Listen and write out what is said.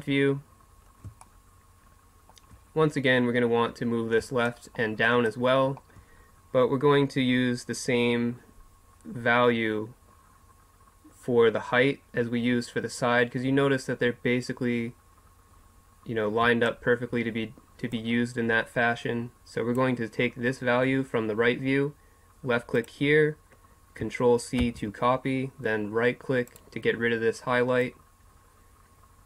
view. Once again, we're going to want to move this left and down as well, but we're going to use the same value for the height as we used for the side, because you notice that they're basically, you know, lined up perfectly to be used in that fashion. So we're going to take this value from the right view, left click here, Control C to copy, then right click to get rid of this highlight.